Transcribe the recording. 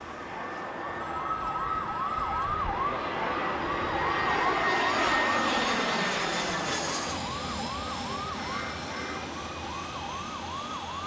(no speech)